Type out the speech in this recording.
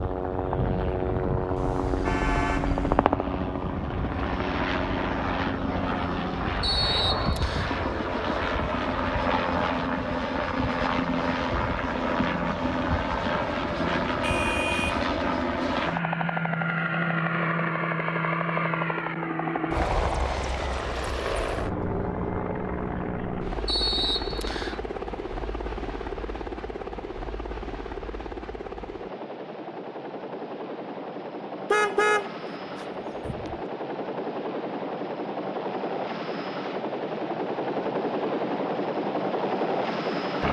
(no speech)